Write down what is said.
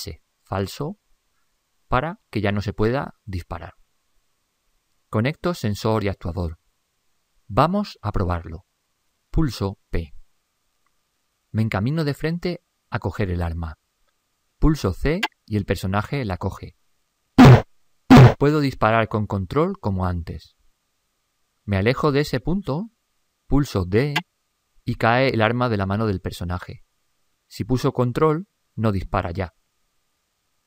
falso para que ya no se pueda disparar. Conecto sensor y actuador. Vamos a probarlo. Pulso P. Me encamino de frente a coger el arma. Pulso C y el personaje la coge. Puedo disparar con control como antes. Me alejo de ese punto, pulso D y cae el arma de la mano del personaje. Si pulso control, no dispara ya.